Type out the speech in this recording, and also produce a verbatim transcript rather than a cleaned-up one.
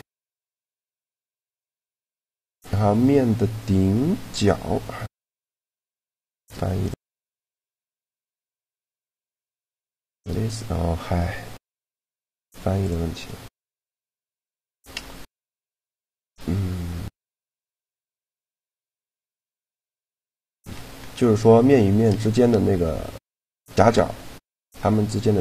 啊，面的顶角翻译，this 哦嗨，翻译的问题。嗯，就是说面与面之间的那个夹角，它们之间的。